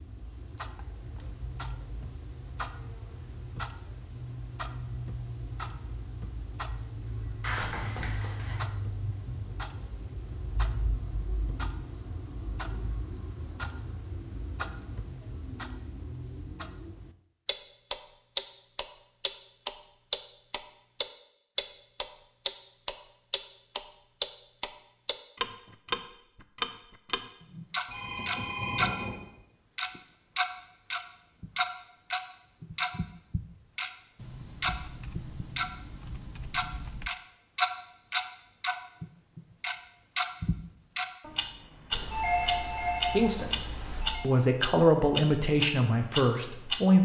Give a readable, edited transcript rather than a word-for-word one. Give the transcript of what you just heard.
Kingston was a colorable imitation of my first, only